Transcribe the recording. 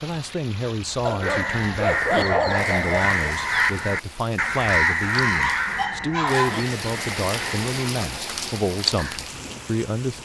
The last thing Harry saw as he turned back toward Madame Delano's was that defiant flag of the Union, still waving above the dark and looming mass of Old Sumter.